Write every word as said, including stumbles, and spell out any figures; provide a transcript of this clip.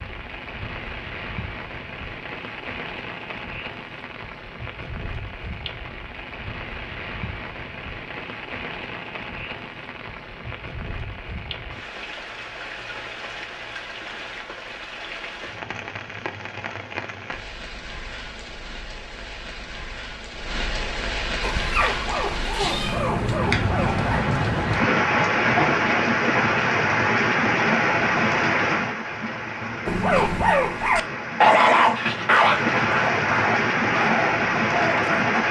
(no speech)